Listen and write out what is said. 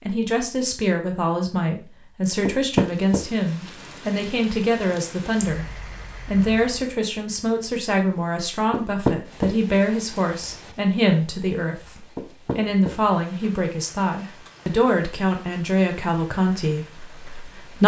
And he dressed his spear with all his might, and Sir Tristram against him, and they came together as the thunder. And there Sir Tristram smote Sir Sagramore a strong buffet that he bare his horse and him to the earth, and in the falling he brake his thigh. Adored Count Andrea Cavalcanti.